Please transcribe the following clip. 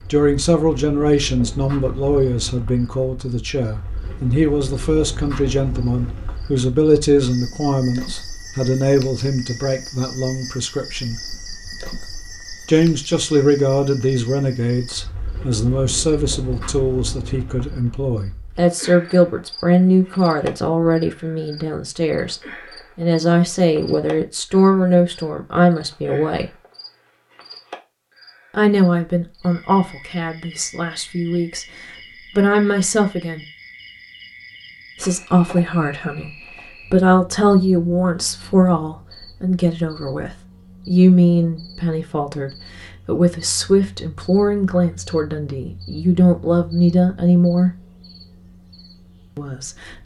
During several generations, none but lawyers had been called to the chair, and he was the first country gentleman whose abilities and acquirements had enabled him to break that long prescription. James justly regarded these renegades as the most serviceable tools that he could employ. That's Sir Gilbert's brand new car that's all ready for me down the stairs. And as I say, whether it's storm or no storm, I must be away. I know I've been an awful cad these last few weeks, but I'm myself again. This is awfully hard, honey, but I'll tell you once for all and get it over with. You mean, Penny faltered, but with a swift, imploring glance toward Dundee, you don't love Nita anymore? Was